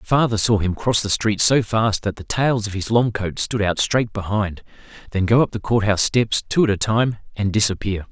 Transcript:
Father saw him cross the street so fast that the tails of his long coat stood out straight behind, then go up the courthouse steps 2 at a time and disappear.